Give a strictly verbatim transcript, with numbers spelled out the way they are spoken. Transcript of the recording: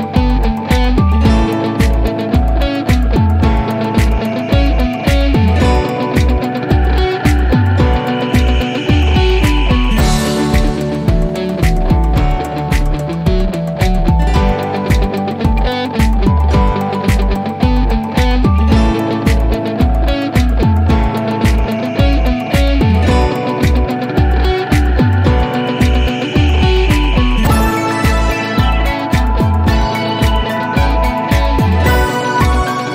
(no speech)